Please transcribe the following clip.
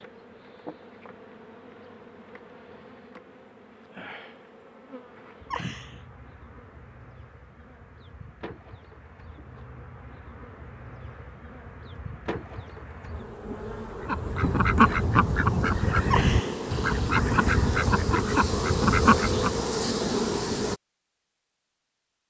(no speech)